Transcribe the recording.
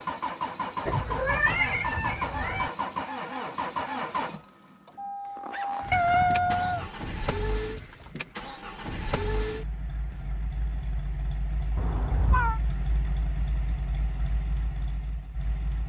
(no speech)